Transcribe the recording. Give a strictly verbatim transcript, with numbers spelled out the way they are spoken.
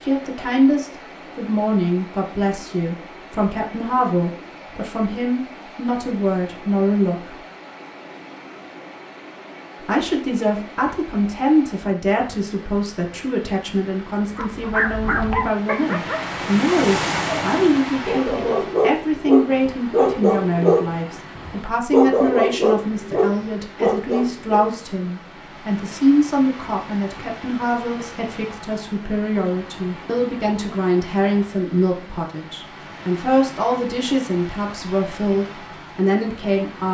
Give the kindest good morning, God bless you, from Captain Harville, but from him not a word nor a look. I should deserve utter contempt if I dared to suppose that true attachment and constancy were known only by women. No, I believe you capable of everything great and good in your married lives. The passing admiration of Mister Elliot had at least roused him, and the scenes on the Cobb and at Captain Harville's had fixed her superiority. Bill began to grind herrings and milk pottage, and first all the dishes and tubs were filled, and then it came